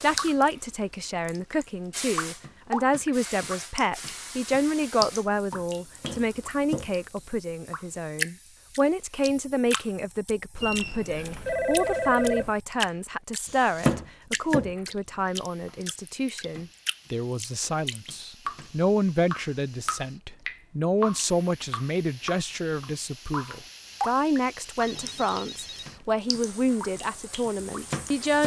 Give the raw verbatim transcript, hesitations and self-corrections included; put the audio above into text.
Jackie liked to take a share in the cooking too, and as he was Deborah's pet, he generally got the wherewithal to make a tiny cake or pudding of his own. When it came to the making of the big plum pudding, all the family by turns had to stir it, according to a time-honoured institution. There was a silence. No one ventured a dissent. No one so much as made a gesture of disapproval. Guy next went to France, where he was wounded at a tournament. He journeyed